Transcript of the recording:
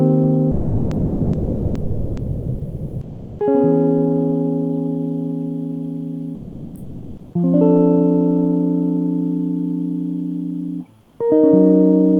(no speech)